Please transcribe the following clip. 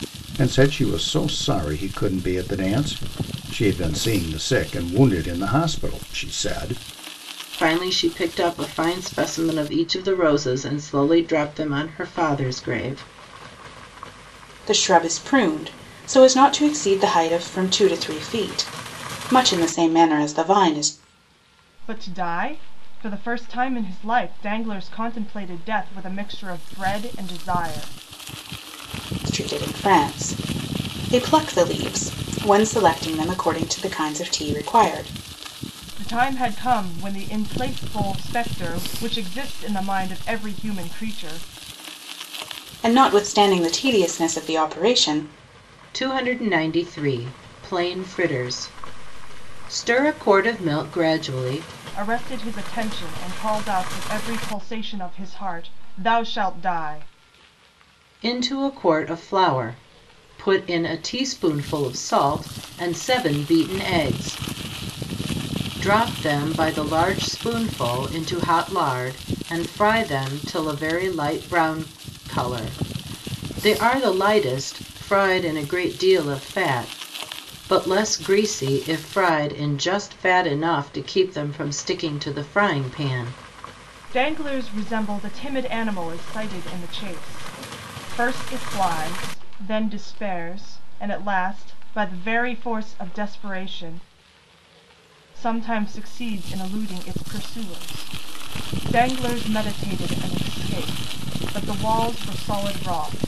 and said she was so sorry he couldn't be at the dance. She had been seeing the sick and wounded in the hospital, she said. Finally, she picked up a fine specimen of each of the roses and slowly dropped them on her father's grave. The shrub is pruned, so as not to exceed the height of from 2 to 3 feet, much in the same manner as the vine is. But to die? For the first time in his life, Danglars contemplated death with a mixture of dread and desire. It's treated in France. They pluck the leaves, one selecting them according to the kinds of tea required. The time had come when the implacable spectre, which exists in the mind of every human creature, and notwithstanding the tediousness of the operation. 293. Plain fritters. Stir a quart of milk gradually, arrested his attention and called out with every pulsation of his heart, "Thou shalt die." Into a quart of flour. Put in a teaspoonful of salt and 7 beaten eggs. Drop them by the large spoonful into hot lard and fry them till a very light brown color. They are the lightest fried in a great deal of fat, but less greasy if fried in just fat enough to keep them from sticking to the frying pan. Danglars resembled a timid animal excited in the chase. First it flies, then despairs, and at last, by the very force of desperation, sometimes succeeds in eluding its pursuers. Danglars meditated an escape, but the walls were solid rock,